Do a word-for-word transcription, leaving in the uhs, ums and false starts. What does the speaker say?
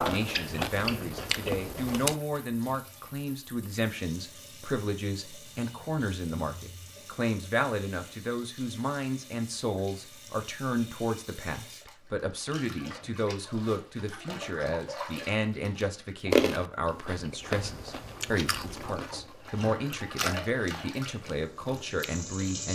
Nations and boundaries of today do no more than mark claims to exemptions, privileges, and corners in the market, claims valid enough to those whose minds and souls are turned towards the past, but absurdities to those who look to the future as the end and justification of our present stresses, or its parts. The more intricate and varied the interplay of culture and breed and